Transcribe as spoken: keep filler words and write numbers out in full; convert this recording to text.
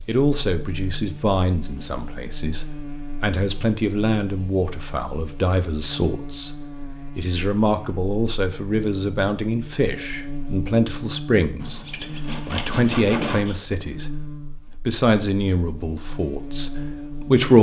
It also produces vines in some places, and has plenty of land and waterfowl of divers sorts. It is remarkable also for rivers abounding in fish, and plentiful springs, by twenty-eight famous cities, besides innumerable forts, which were